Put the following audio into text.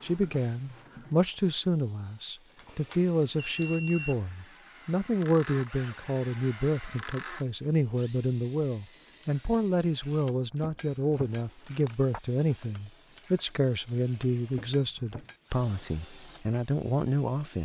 She began, much too soon alas, to feel as if she were new born. Nothing worthy of being called a new birth can take place anywhere but in the will, and poor Letty's will was not yet old enough to give birth to anything. It scarcely, indeed, existed. Policy, and I don't want no offence.